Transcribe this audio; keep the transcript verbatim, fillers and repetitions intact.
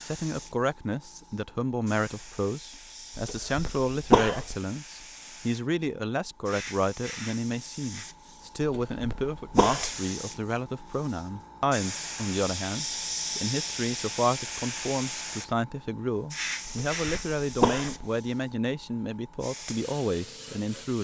setting up correctness in that humble merit of prose as the central literary excellence, he is really a less correct writer than he may seem, still with an imperfect mastery of the relative pronoun. Science, on the other hand, in history so far as it conforms to scientific rule, we have a literary domain where the imagination may be thought to be always and in truth